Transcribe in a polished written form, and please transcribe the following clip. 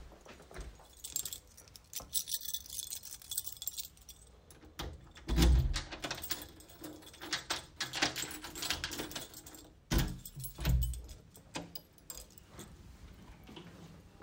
(no speech)